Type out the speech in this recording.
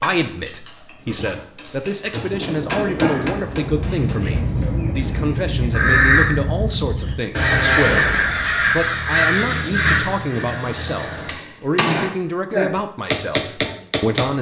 I admit, he said, that this expedition has already been a wonderfully good thing for me. These confessions have made me look into all sorts of things, squarely. But I am not used to talking about myself, or even thinking directly about myself, went on